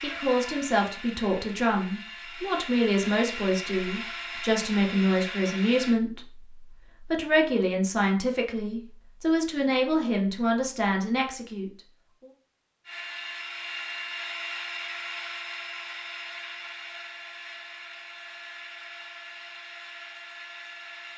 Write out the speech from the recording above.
he caused himself to be taught to drum, not merely as most boys do, just to make a noise for his amusement, but regularly and scientifically, so as to enable him to understand and execute